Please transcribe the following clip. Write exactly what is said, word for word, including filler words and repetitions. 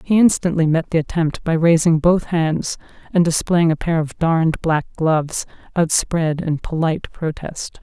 He instantly met the attempt by raising both hands and displaying a pair of darned black gloves outspread in polite protest.